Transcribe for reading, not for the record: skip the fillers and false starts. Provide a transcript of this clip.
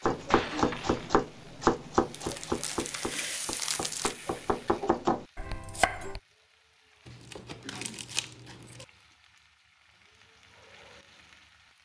(no speech)